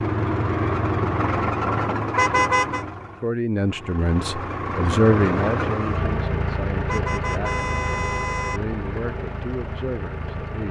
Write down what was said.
Recording instruments, observing all changes in scientific action, doing the work of two observers at least.